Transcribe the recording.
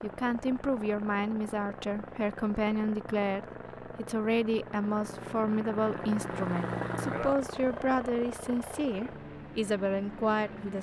"You can't improve your mind, Miss Archer," her companion declared. "It's already a most formidable instrument." "Suppose your brother is sincere?" Isabel inquired with a